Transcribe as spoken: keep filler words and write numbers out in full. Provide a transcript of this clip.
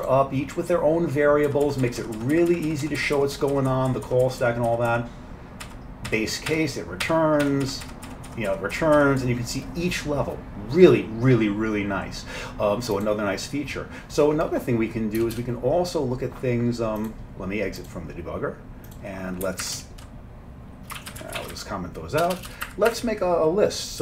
up, each with their own variables, makes it really easy to show what's going on, the call stack and all that. Base case, it returns, you know, it returns, and you can see each level. Really, really, really nice. Um, so another nice feature. So another thing we can do is we can also look at things, um, let me exit from the debugger, and let's, uh, let's comment those out. Let's make a, a list. So